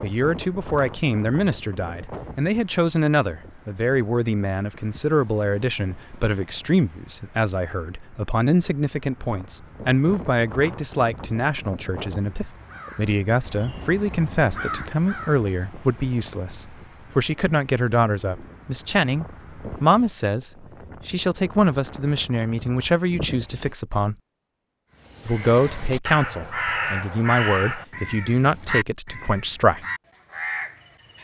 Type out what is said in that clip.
A year or two before I came their minister died, and they had chosen another, a very worthy man of considerable erudition, but of extreme views, as I heard, upon insignificant points, and moved by a great dislike to national churches and Epiphany. Lady Augusta freely confessed that to come earlier would be useless, for she could not get her daughters up. "Miss Channing, Mamma says she shall take one of us to the missionary meeting, whichever you choose to fix upon. We'll go to pay counsel. I give you my word, if you do not take it to quench strife."